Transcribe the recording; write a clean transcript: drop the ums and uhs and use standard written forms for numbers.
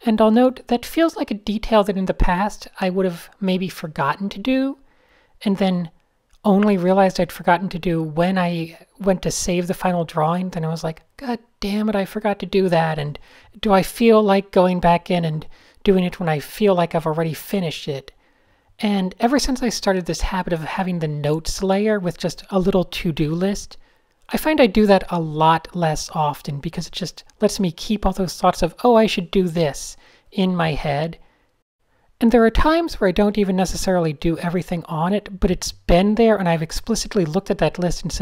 And I'll note that feels like a detail that in the past I would have maybe forgotten to do, and then only realized I'd forgotten to do when I went to save the final drawing. Then I was like, God damn it, I forgot to do that. And do I feel like going back in and doing it when I feel like I've already finished it? And ever since I started this habit of having the notes layer with just a little to-do list, I find I do that a lot less often because it just lets me keep all those thoughts of, oh, I should do this in my head. And there are times where I don't even necessarily do everything on it, but it's been there and I've explicitly looked at that list and said,